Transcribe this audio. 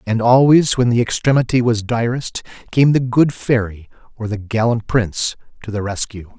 And always, when the extremity was direst, came the good fairy or the gallant prince to the rescue.